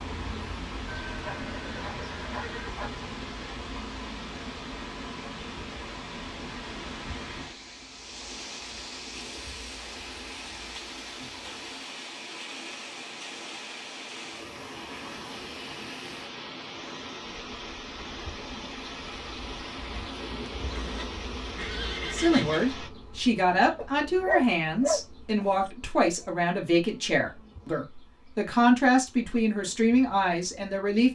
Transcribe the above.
Silly word. She got up onto her hands and walked twice around a vacant chair. The contrast between her streaming eyes and the relief